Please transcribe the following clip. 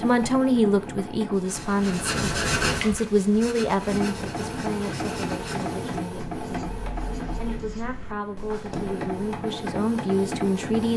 To Montoni he looked with equal despondency, since it was nearly evident that this plan of separation originated with him, and it was not probable that he would relinquish his own views to entreaties